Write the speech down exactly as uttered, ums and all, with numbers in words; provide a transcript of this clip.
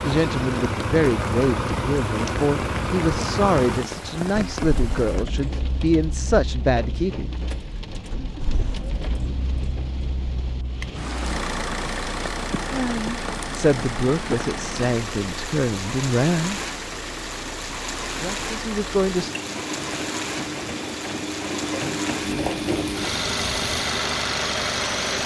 The gentleman looked very grave to hear her, for he was sorry that such a nice little girl should be in such bad keeping. Um, said the brook as it sank and turned and ran. Just as he was going to...